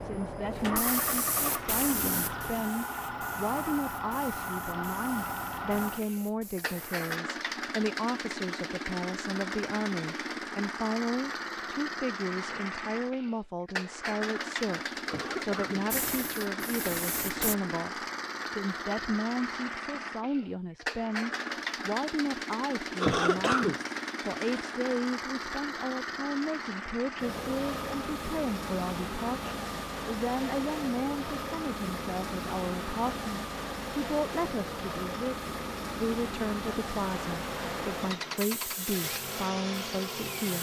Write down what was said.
Since that man keeps silence, then why do not I sleep on mine? Then came more dignitaries, and the officers of the palace and of the army, and finally 2 figures entirely muffled in scarlet silk, so that not a feature of either was discernible. Since that man sleeps so soundly on his bed, why do not I sleep on mine? For 8 days we spent our time making purchases and preparing for our departure. Then a young man presented himself at our apartment. He brought letters to be written. We returned to the plaza, with my great beast following close at heel.